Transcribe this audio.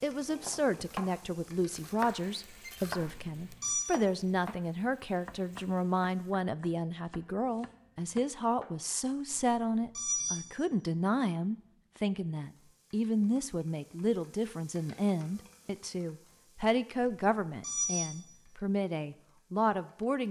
It was absurd to connect her with Lucy Rogers, observed Kenneth, for there's nothing in her character to remind one of the unhappy girl, as his heart was so set on it. I couldn't deny him, thinking that even this would make little difference in the end. It too, petticoat government, and permit a lot of boarding